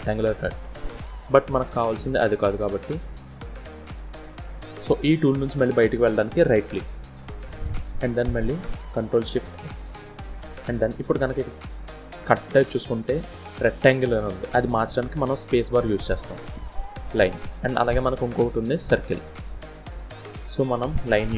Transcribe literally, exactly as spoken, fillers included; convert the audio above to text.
Rectangular cut, but మనకు కావాల్సింది అది కాదు కాబట్టి సో ఈ టూల్ నుంచి మళ్ళీ బయటికి వెళ్ళడానికి రైట్ క్లిక్ అండ్ దెన్ మళ్ళీ control shift X and then ఇప్పుడు కనుక కట్ టైప్ చూసుకుంటే రెక్టాంగులర్ ఉంది, అది మార్చడానికి మనం స్పేస్ బార్ యూజ్ చేస్తాం లైన్. అండ్ అలాగే మనకు ఇంకొకటి ఉంది సర్కిల్, సో మనం లైన్